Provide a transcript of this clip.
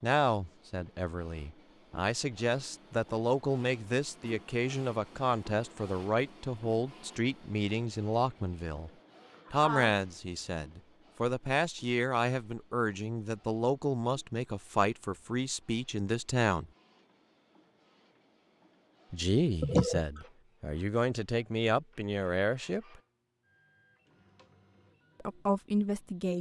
"Now," said Everly, "I suggest that the local make this the occasion of a contest for the right to hold street meetings in Lockmanville." "Comrades," he said, "for the past year I have been urging that the local must make a fight for free speech in this town." "Gee," he said, "are you going to take me up in your airship?" Of investigation.